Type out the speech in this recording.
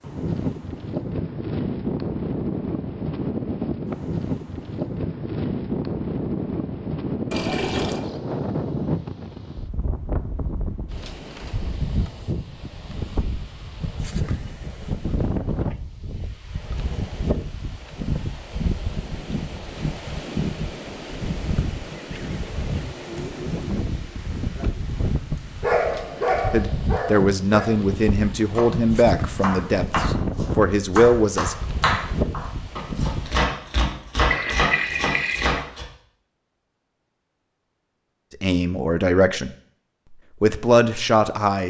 There was nothing within him to hold him back from the depths, for his will was as aim or direction. With bloodshot eyes,